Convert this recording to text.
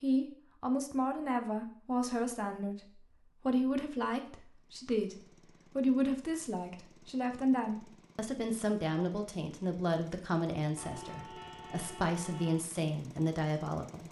He, almost more than ever, was her standard. What he would have liked, she did. What he would have disliked, she left undone. Must have been some damnable taint in the blood of the common ancestor, a spice of the insane and the diabolical.